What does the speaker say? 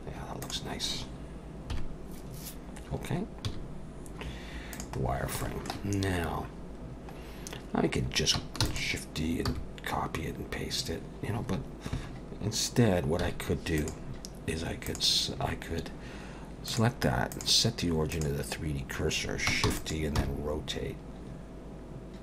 Yeah, that looks nice. Okay. Wireframe. Now, I could just shift D and copy it and paste it, you know, but instead what I could do is I could select that and set the origin of the 3D cursor, shift D, and then rotate.